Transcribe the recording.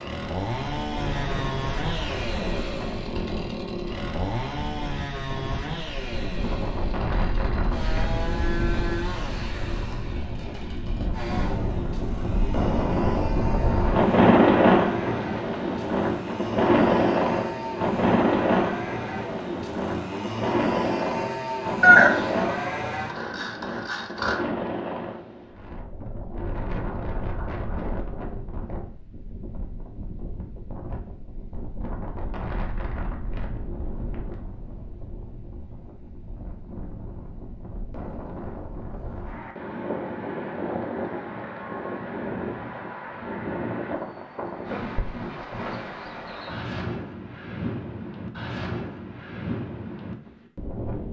(no speech)